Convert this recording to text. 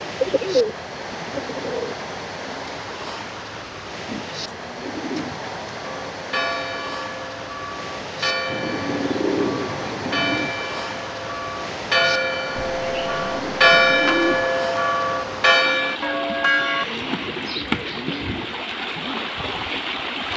(no speech)